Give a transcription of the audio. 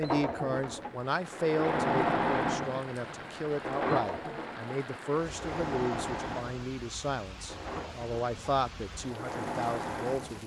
Indeed, Carnes, when I failed to make the court strong enough to kill it outright, I made the first of the moves which bind me to silence, although I thought that 200,000 volts would be